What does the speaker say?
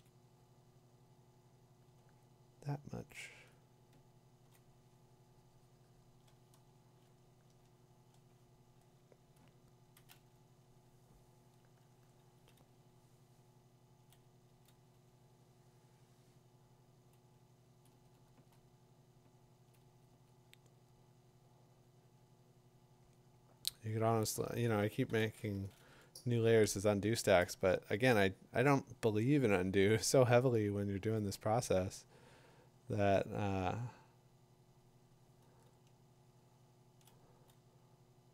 that much. You could honestly, you know, I keep making new layers as undo stacks, but again, I don't believe in undo so heavily when you're doing this process that